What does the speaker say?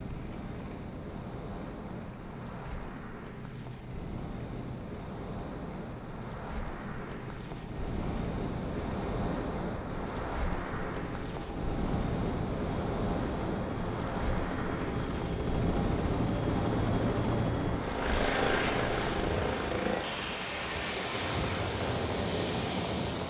(no speech)